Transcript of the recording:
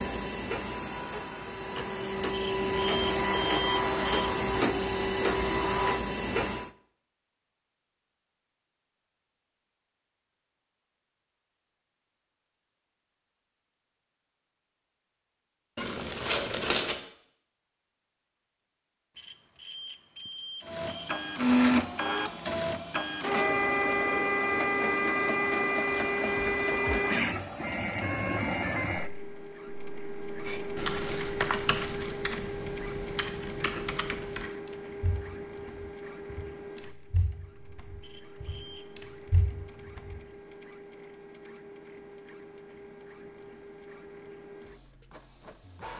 (no speech)